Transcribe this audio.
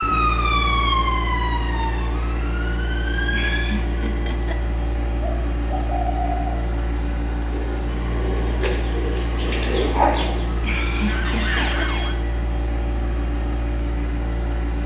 (no speech)